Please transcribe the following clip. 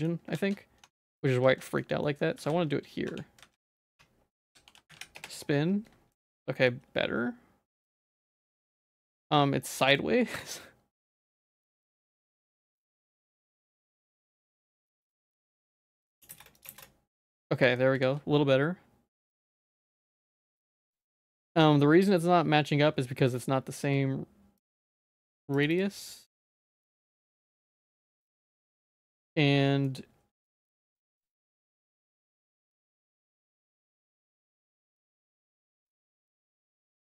I think, which is why it freaked out like that. So I want to do it here. Spin. Okay, better. It's sideways. Okay, there we go. A little better. The reason it's not matching up is because it's not the same radius. And